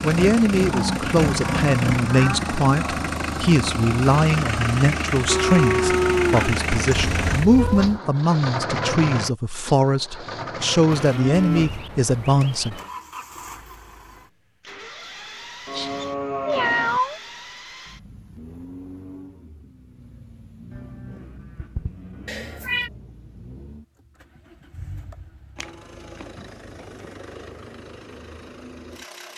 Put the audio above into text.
When the enemy is close at hand and remains quiet, he is relying on the natural strength of his position. Movement amongst the trees of a forest shows that the enemy is advancing.